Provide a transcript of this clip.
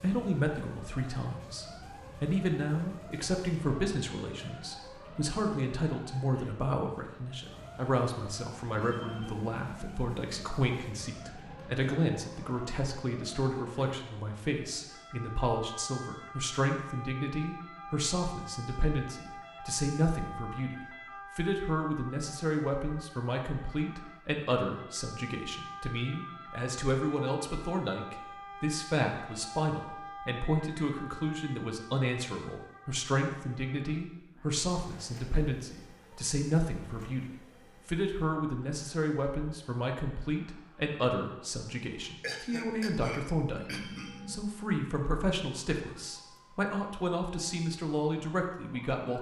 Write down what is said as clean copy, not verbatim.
I had only met the girl 3 times, and even now, excepting for business relations, was hardly entitled to more than a bow of recognition. I roused myself from my reverie with a laugh at Thorndyke's quaint conceit, and a glance at the grotesquely distorted reflection of my face in the polished silver. Her strength and dignity, her softness and dependency, to say nothing of her beauty, fitted her with the necessary weapons for my complete and utter subjugation. To me, as to everyone else but Thorndyke, this fact was final and pointed to a conclusion that was unanswerable. Her strength and dignity, her softness and dependency, to say nothing of her beauty, fitted her with the necessary weapons for my complete and utter subjugation. You and Dr. Thorndyke, so free from professional stiffness. My aunt went off to see Mr. Lawley directly we got Walter